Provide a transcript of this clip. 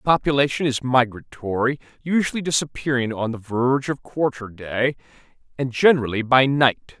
Population is migratory, usually disappearing on the verge of quarter day, and generally by night.